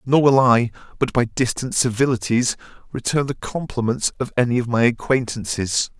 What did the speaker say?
nor will I, but by distant civilities, return the compliments of any of my acquaintances.